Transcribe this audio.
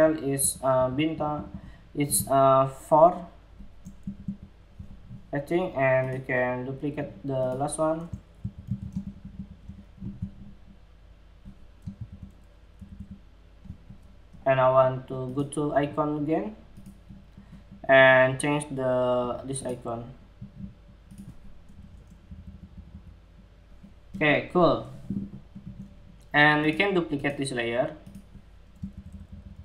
is Binta. It's 4, I think, and we can duplicate the last one. And I want to go to icon again and change this icon. Okay, cool. And we can duplicate this layer.